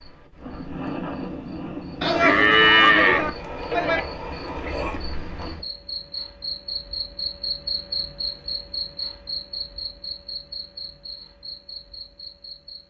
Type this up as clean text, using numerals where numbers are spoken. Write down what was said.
(no speech)